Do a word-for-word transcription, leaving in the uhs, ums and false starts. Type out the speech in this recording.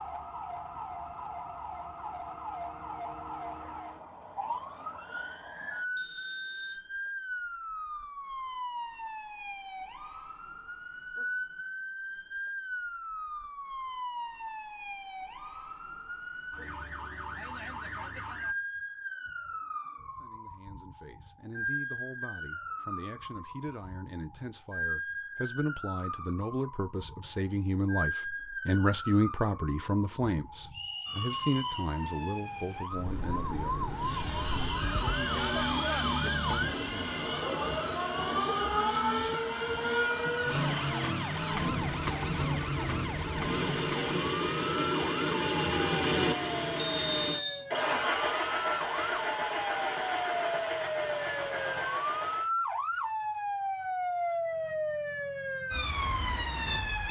Face, and indeed the whole body, from the action of heated iron and intense fire, has been applied to the nobler purpose of saving human life and rescuing property from the flames. I have seen at times a little both of one and of the other.